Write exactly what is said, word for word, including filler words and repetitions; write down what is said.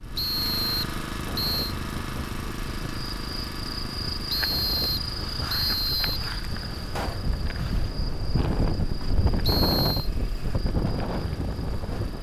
(no speech)